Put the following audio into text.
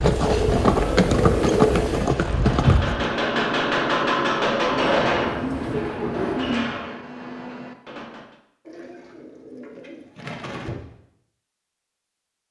(no speech)